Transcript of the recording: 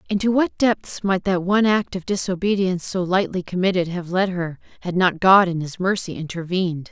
Into what depths might that one act of disobedience so lightly committed have led her, had not God in His mercy intervened?